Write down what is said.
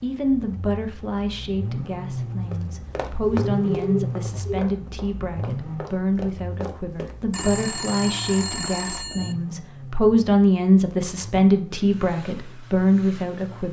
Even the butterfly-shaped gas flames posed on the ends of the suspended T-bracket burned without a quiver. The butterfly-shaped gas flames posed on the ends of the suspended T-bracket burned without a quiver.